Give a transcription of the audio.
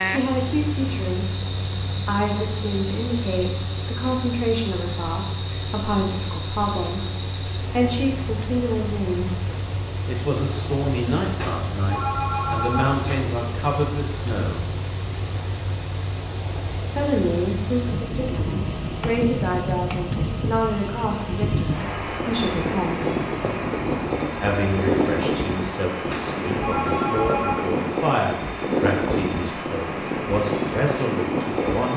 So, while acute features eyes are seen to indicate the concentration of her thoughts upon a difficult problem, and cheeks look singularly green. It was a stormy night last night, and the mountains are covered with snow. Suddenly, Fuchs looked at him, raised his eyebrows, and nodded across to Victor, who shook his head. Having refreshed himself with sleep on the floor before the fire, wrapped in his cloak, was resolute to go on